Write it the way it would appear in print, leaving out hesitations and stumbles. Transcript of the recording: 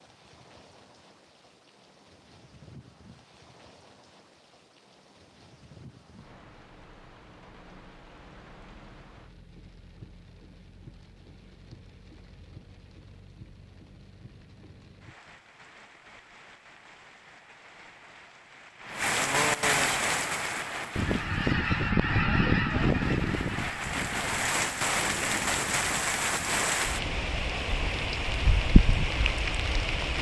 (no speech)